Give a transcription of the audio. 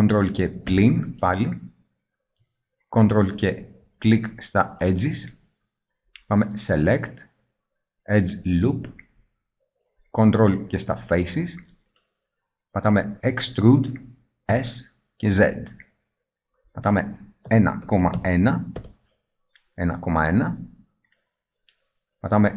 Ctrl και πλην πάλι. Ctrl και κλικ στα edges. Πάμε select, edge loop. Ctrl και στα faces. Πατάμε extrude, S και Z. Πατάμε 1,1. Πατάμε